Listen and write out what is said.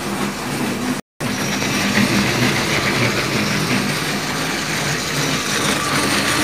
(no speech)